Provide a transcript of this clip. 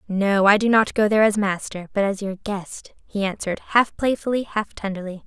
"No, I do not go there as master, but as your guest," he answered, half playfully, half tenderly.